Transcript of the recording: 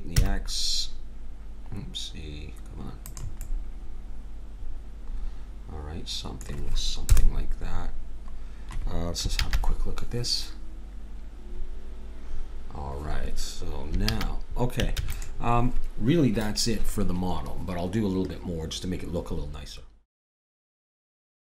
the X. Oopsie, come on. All right, something like that. Let's just have a quick look at this. All right, so now, okay, really that's it for the model, but I'll do a little bit more just to make it look a little nicer.